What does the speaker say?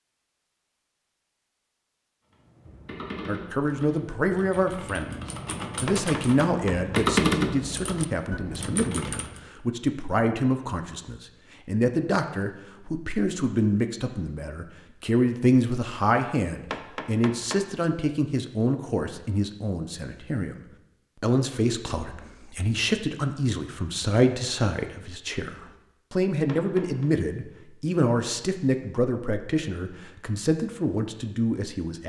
Our courage nor the bravery of our friends. To this I can now add that something did certainly happen to Mr. Midwinter, which deprived him of consciousness, and that the doctor, who appears to have been mixed up in the matter, carried things with a high hand, and insisted on taking his own course in his own sanitarium. Ellen's face clouded, and he shifted uneasily from side to side of his chair. Claim had never been admitted. Even our stiff-necked brother practitioner consented for once to do as he was